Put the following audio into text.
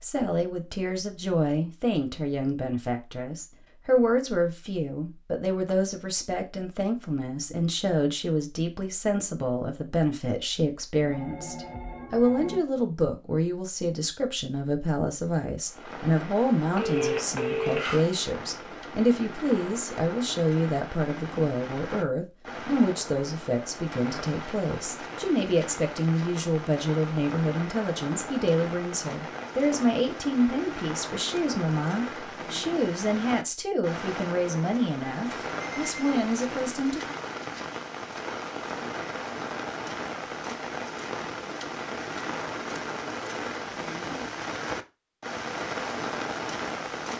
Sally, with tears of joy, thanked her young benefactress. Her words were few, but they were those of respect and thankfulness, and showed she was deeply sensible of the benefit she experienced. "I will lend you a little book where you will see a description of a palace of ice, and of whole mountains of snow called glaciers, and, if you please, I will show you that part of the globe, or earth, on which those effects begin to take place. She may be expecting the usual budget of neighborhood intelligence he daily brings her. There is my 18-penny piece for shoes, mamma. Shoes and hats, too, if we can raise money enough." Miss Wynn is accustomed to